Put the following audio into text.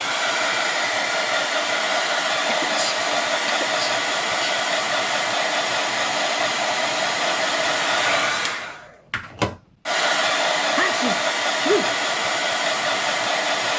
Action!